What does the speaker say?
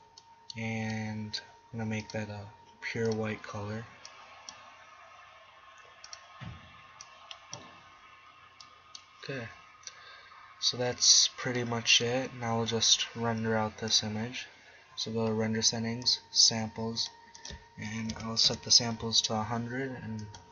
and I'm going to make that a pure white color. Okay, so that's pretty much it. Now we'll just render out this image. So go to render settings, samples, and I'll set the samples to 100 and